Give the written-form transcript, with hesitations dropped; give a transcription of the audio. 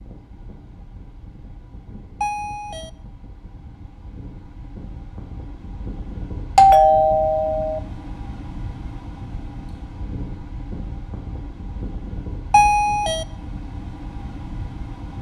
(no speech)